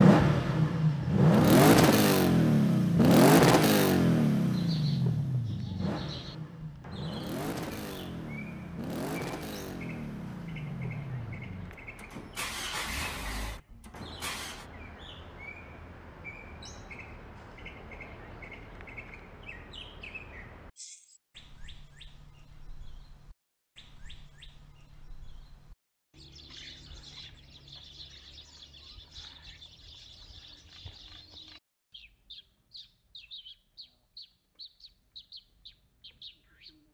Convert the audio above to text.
(no speech)